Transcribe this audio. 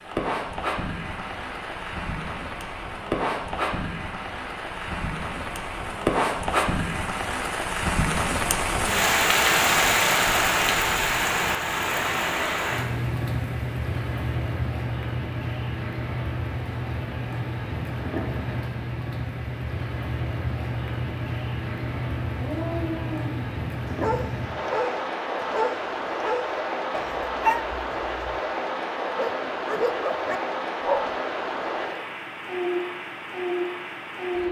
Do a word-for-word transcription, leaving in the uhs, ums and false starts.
(no speech)